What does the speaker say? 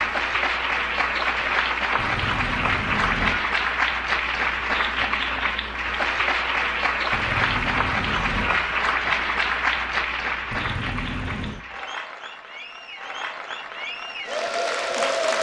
(no speech)